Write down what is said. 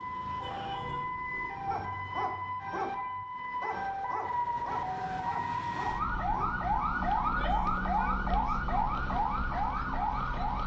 (no speech)